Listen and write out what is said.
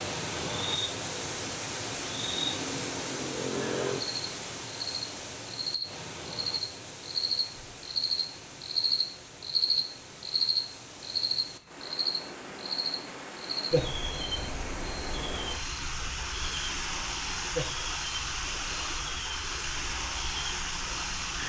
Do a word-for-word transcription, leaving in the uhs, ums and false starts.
Ya, ya.